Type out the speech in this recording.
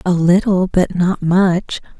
A little, but not much.